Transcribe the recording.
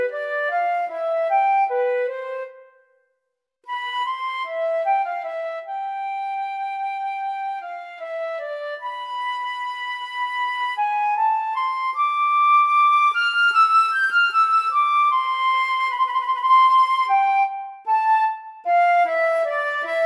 (no speech)